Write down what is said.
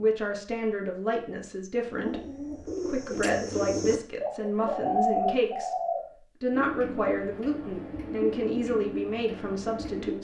which our standard of lightness is different, quick breads like biscuits and muffins and cakes, do not require the gluten and can easily be made from substitutes